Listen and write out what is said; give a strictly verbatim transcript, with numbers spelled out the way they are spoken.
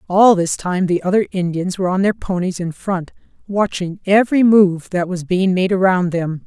All this time the other Indians were on their ponies in front, watching every move that was being made around them.